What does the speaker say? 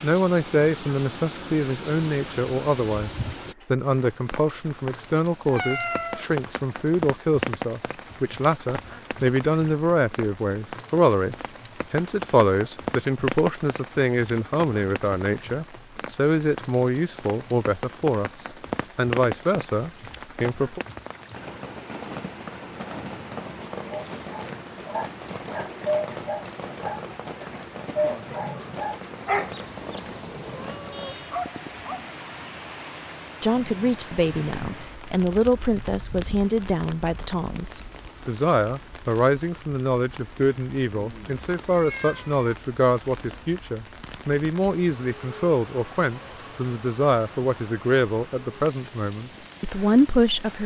No one, I say, from the necessity of his own nature or otherwise, than under compulsion from external causes, shrinks from food or kills himself, which latter may be done in a variety of ways. Corollary. Hence it follows, that in proportion as a thing is in harmony with our nature, so is it more useful or better for us, and vice versa, in proportion. John could reach the baby now, and the little princess was handed down by the tongs. Desire, arising from the knowledge of good and evil, in so far as such knowledge regards what is future, may be more easily controlled or quenched than the desire for what is agreeable at the present moment. With one push of her